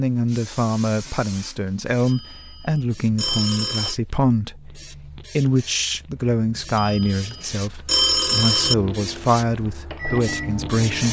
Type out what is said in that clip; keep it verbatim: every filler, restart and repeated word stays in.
under Farmer Puddingstone's elm and looking upon the glassy pond, in which the glowing sky mirrored itself. My soul was fired with poetic inspiration,